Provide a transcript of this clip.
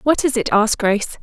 What is it? Asked Grace.